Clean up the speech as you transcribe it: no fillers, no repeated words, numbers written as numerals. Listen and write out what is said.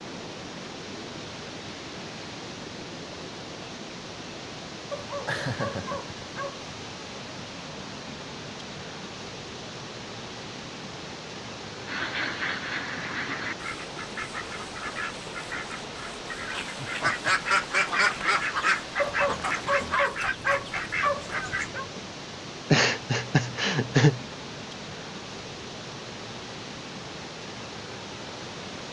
(no speech)